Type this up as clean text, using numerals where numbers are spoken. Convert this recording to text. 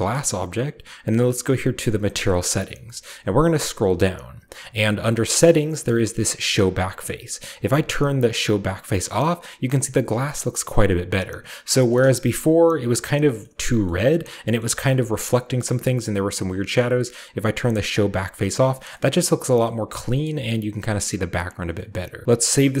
glass object, and then let's go here to the material settings, and we're going to scroll down. And under settings, there is this show back face. If I turn the show back face off, you can see the glass looks quite a bit better. So whereas before it was kind of too red and it was kind of reflecting some things and there were some weird shadows, if I turn the show back face off, that just looks a lot more clean and you can kind of see the background a bit better. Let's save this